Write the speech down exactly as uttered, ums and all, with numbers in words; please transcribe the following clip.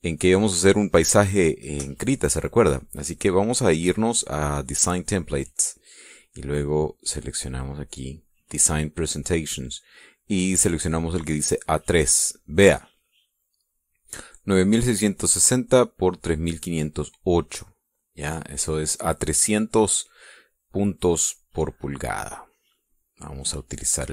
en que íbamos a hacer un paisaje en Krita, ¿se recuerda? Así que vamos a irnos a Design Templates y luego seleccionamos aquí Design Presentations y seleccionamos el que dice A tres. Vea, nueve mil seiscientos sesenta por tres mil quinientos ocho. Ya, eso es a trescientos puntos por pulgada. Vamos a utilizar